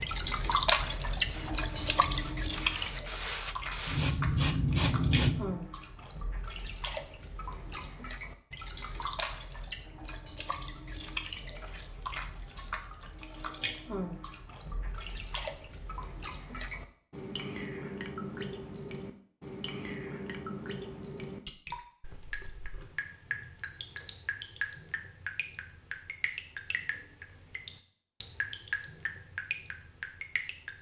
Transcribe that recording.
Mm. Mm.